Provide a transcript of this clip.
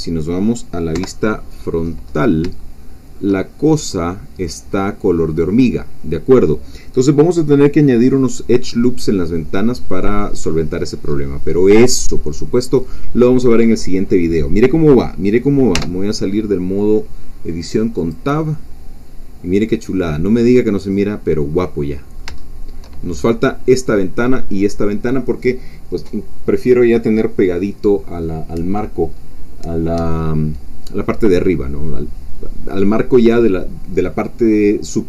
Si nos vamos a la vista frontal, la cosa está color de hormiga, ¿de acuerdo? Entonces vamos a tener que añadir unos edge loops en las ventanas para solventar ese problema. Pero eso, por supuesto, lo vamos a ver en el siguiente video. Mire cómo va, mire cómo va. Me voy a salir del modo edición con tab. Y mire qué chulada. No me diga que no se mira, pero guapo ya. Nos falta esta ventana y esta ventana porque pues, prefiero ya tener pegadito al marco, a la parte de arriba, ¿no? Al marco ya de la parte superior.